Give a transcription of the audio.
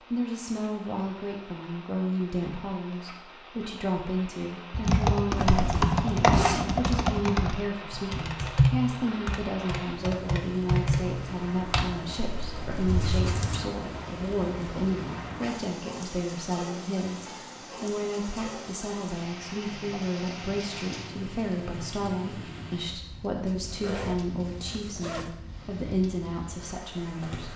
and there's a smell of wild grapevine growing in damp hollows, which you drop into, and the long lads of heat, which is being prepared for sweetness. He asked them half a dozen times over that the United States had enough foreign ships for any shades of sword or war with anyone. Red Jacket was there saddling his, and when I attacked the saddlebags, we three rode up Bray Street to the ferry by starlight, what those two fine old chiefs knew of the ins and outs of such matters.